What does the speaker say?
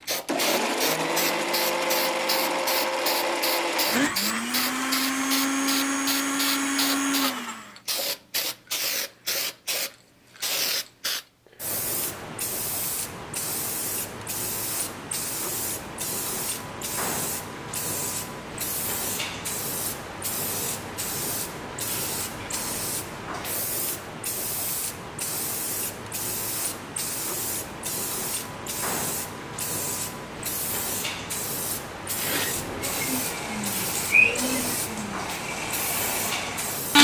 (no speech)